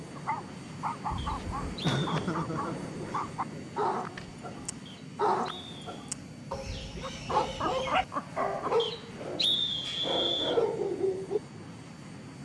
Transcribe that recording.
(no speech)